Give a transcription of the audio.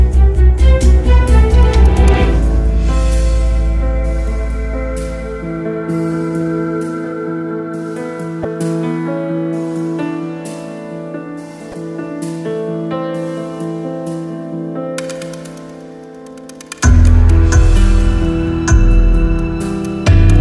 (no speech)